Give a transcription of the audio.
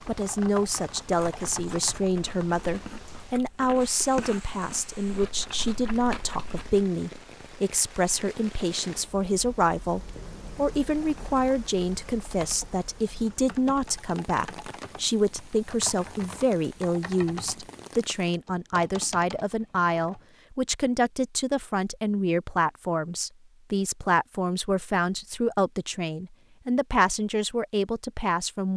But as no such delicacy restrained her mother, an hour seldom passed in which she did not talk of Bingley, express her impatience for his arrival, or even require Jane to confess that if he did not come back, she would think herself very ill-used. The train on either side of an aisle, which conducted to the front and rear platforms. These platforms were found throughout the train, and the passengers were able to pass from